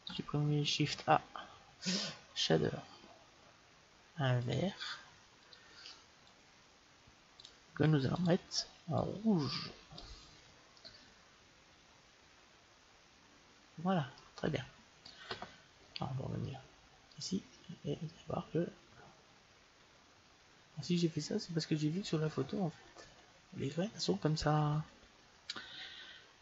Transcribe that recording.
Supprimer Shift A. Shader. Un vert. Que nous allons mettre en rouge. Voilà, très bien. Alors, on va revenir ici et voir que si j'ai fait ça, c'est parce que j'ai vu que sur la photo en fait les graines sont comme ça.